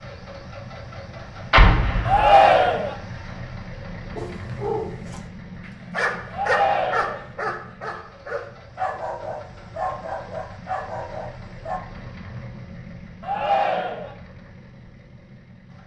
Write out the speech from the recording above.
(no speech)